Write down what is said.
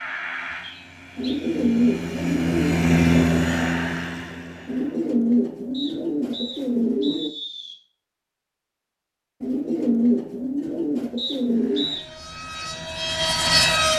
(no speech)